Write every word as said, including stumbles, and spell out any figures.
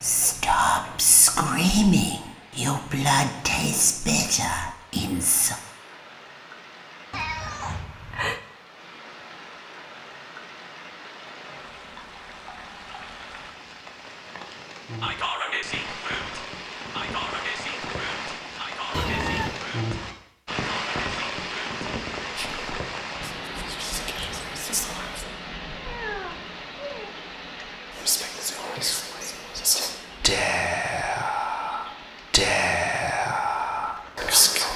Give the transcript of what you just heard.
Stop screaming. Your blood tastes better inside. I got a missing fruit. I got a missing fruit. I got a missing fruit. I got a missing fruit. Respect is always. Dare. Dare.